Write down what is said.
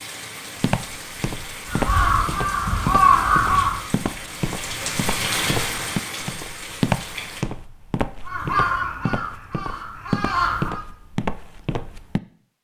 (no speech)